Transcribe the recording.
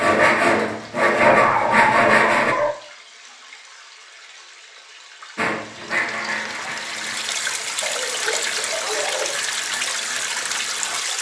(no speech)